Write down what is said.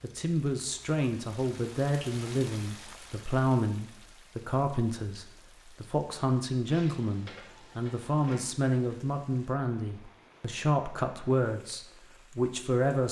The timbers strain to hold the dead and the living, the ploughmen, the carpenters, the fox-hunting gentlemen, and the farmers smelling of mud and brandy, the sharp-cut words, which forever